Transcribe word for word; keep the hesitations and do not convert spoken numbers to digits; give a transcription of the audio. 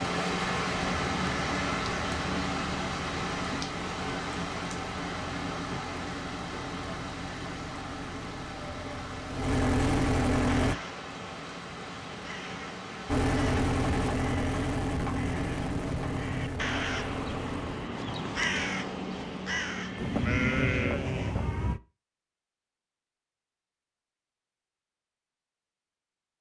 (no speech)